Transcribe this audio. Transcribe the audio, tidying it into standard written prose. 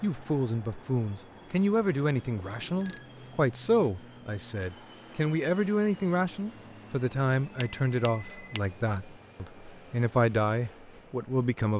You fools and buffoons, can you ever do anything rational?" "Quite so," I said. "Can we ever do anything rational?" For the time I turned it off like that. And if I die, what will become of